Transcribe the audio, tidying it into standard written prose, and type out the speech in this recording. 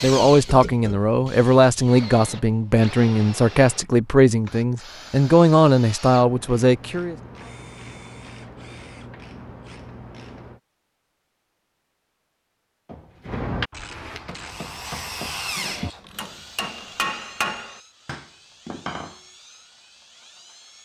They were always talking in a row, everlastingly gossiping, bantering, and sarcastically praising things, and going on in a style which was a curious...